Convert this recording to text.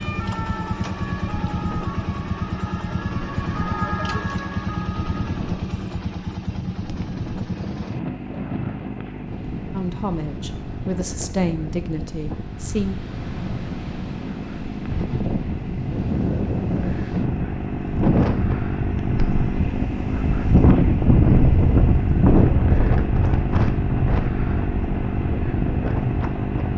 Homage with a sustained dignity. See.